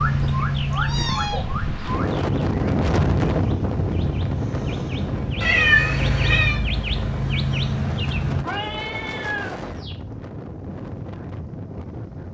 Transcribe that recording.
(no speech)